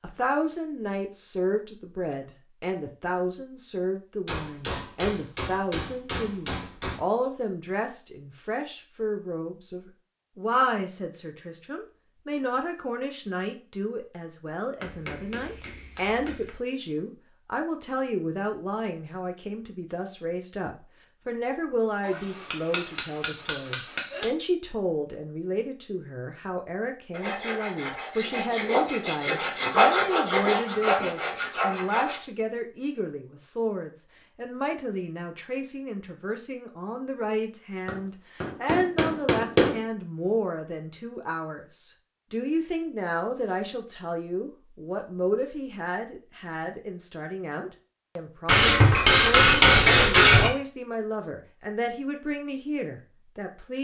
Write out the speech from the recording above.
1,000 knights served the bread, and 1,000 served the wine, and 1,000 the meat, all of them dressed in fresh fur robes of... "Why," said Sir Tristram, "may not a Cornish knight do as well as another knight?" "And if it please you, I will tell you without lying how I came to be thus raised up, for never will I be slow to tell the story." Then she told and related to her how Eric came to La Rout, for she had no desire. Then they avoided their horses, and lashed together eagerly with swords, and mightily now tracing and traversing on the right hand and on the left hand more than 2 hours. Do you think now that I shall tell you what motive he had in starting out? And promised that he would always be my lover, and that he would bring me here. That please